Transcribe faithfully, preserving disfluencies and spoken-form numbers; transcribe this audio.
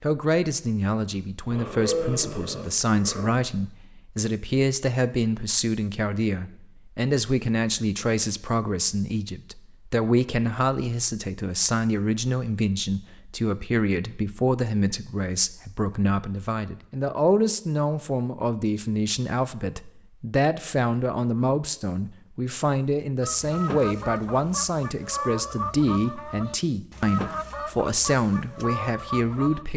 How great is the analogy between the first principles of the science of writing, as it appears to have been pursued in Chaldea, and as we can actually trace its progress in Egypt, that we can hardly hesitate to assign the original invention to a period before the Hamitic race had broken up and divided. In the oldest known form of the Phoenician alphabet, that found on the milestone, we find it in the same way but one sign to express the D and T. For a sound, we have here rude